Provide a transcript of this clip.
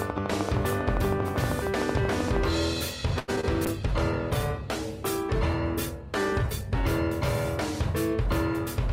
(no speech)